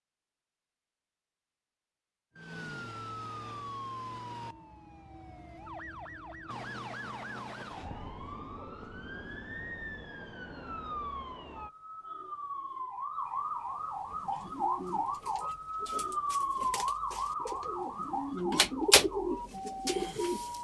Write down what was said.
(no speech)